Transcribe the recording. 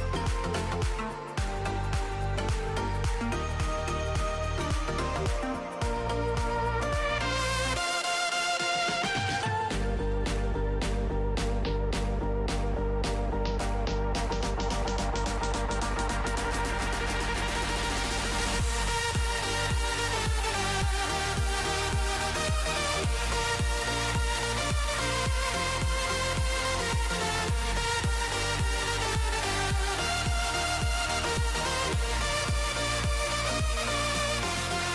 (no speech)